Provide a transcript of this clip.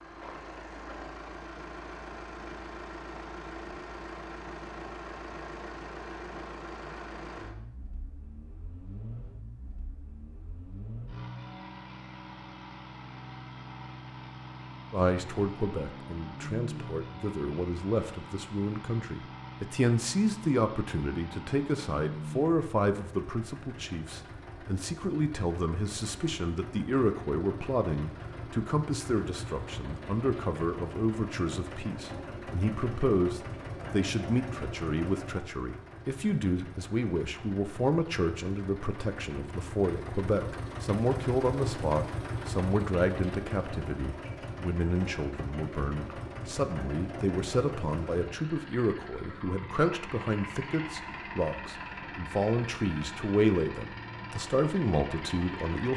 Rise toward Quebec and transport thither what is left of this ruined country. Etienne seized the opportunity to take aside 4 or 5 of the principal chiefs and secretly tell them his suspicion that the Iroquois were plotting to compass their destruction under cover of overtures of peace, and he proposed they should meet treachery with treachery. If you do as we wish, we will form a church under the protection of the fort at Quebec. Some were killed on the spot, some were dragged into captivity. Women and children were burned. Suddenly, they were set upon by a troop of Iroquois who had crouched behind thickets, rocks, and fallen trees to waylay them. The starving multitude on the